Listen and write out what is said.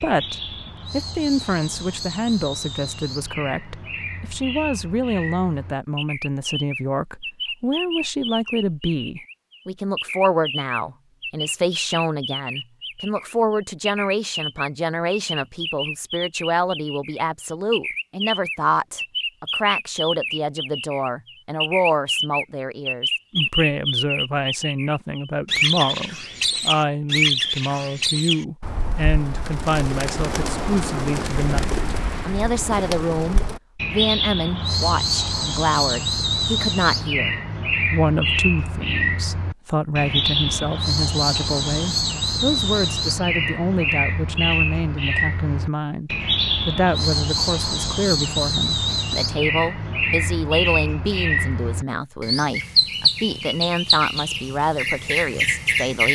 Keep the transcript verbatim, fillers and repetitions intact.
But if the inference which the handbill suggested was correct, if she was really alone at that moment in the city of York, where was she likely to be? We can look forward now, and his face shone again. Can look forward to generation upon generation of people whose spirituality will be absolute. I never thought. A crack showed at the edge of the door, and a roar smote their ears. Pray observe I say nothing about tomorrow. I leave tomorrow to you, and confine myself exclusively to the night. On the other side of the room, Van Emmon watched and glowered. He could not hear. One of two things, thought Raggy to himself in his logical way. Those words decided the only doubt which now remained in the captain's mind, the doubt whether the course was clear before him. The table, busy ladling beans into his mouth with a knife, a feat that Nan thought must be rather precarious, to say the least.